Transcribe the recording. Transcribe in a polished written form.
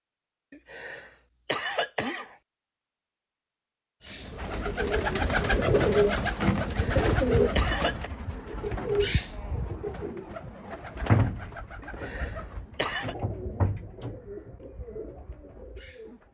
(no speech)